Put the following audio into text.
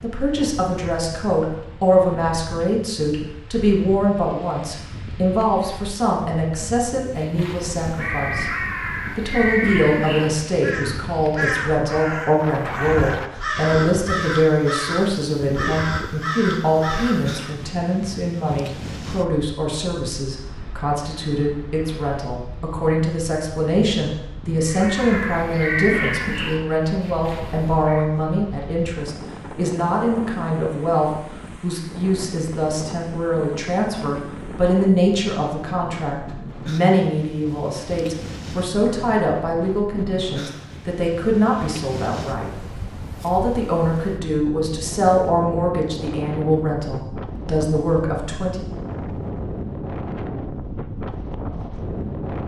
The purchase of a dress coat or of a masquerade suit to be worn but once involves for some an excessive and needless sacrifice. The total yield of an estate is called its rental or rent roll, and a list of the various sources of income, including all payments from tenants in money, produce, or services, constituted its rental. According to this explanation, the essential and primary difference between renting wealth and borrowing money at interest is not in the kind of wealth whose use is thus temporarily transferred, but in the nature of the contract. Many medieval estates were so tied up by legal conditions that they could not be sold outright. All that the owner could do was to sell or mortgage the annual rental. Does the work of 20